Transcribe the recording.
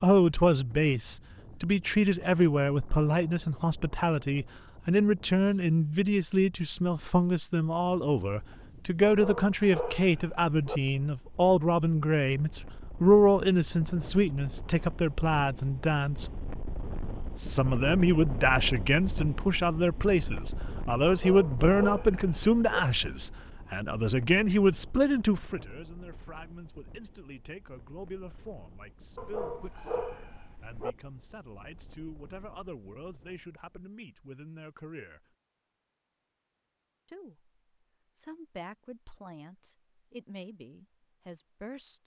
Oh, 'twas base, to be treated everywhere with politeness and hospitality, and in return invidiously to smell fungus them all over; to go to the country of Kate of Aberdeen, of auld Robin Gray, midst rural innocence and sweetness, take up their plaids and dance. Some of them he would dash against and push out of their places, others he would burn up and consume to ashes, and others again he would split into fritters, and their fragments would instantly take a globular form, like spilled quicksilver, and become satellites to whatever other worlds they should happen to meet within their career. 2. Some backward plant, it may be, has burst